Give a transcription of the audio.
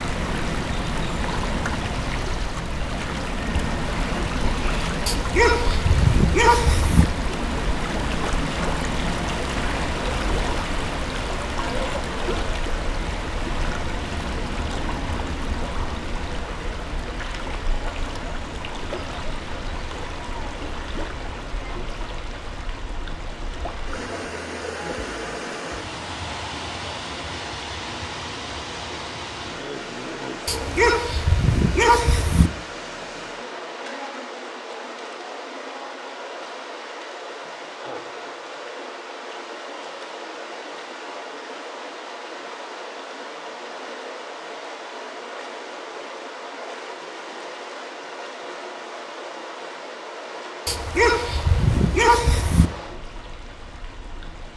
(no speech)